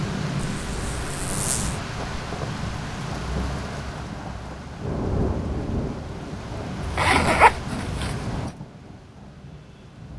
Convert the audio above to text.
(no speech)